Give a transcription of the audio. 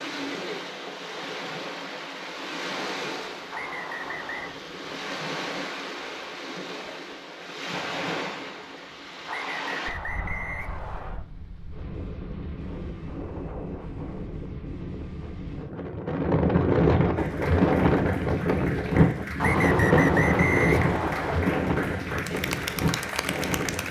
(no speech)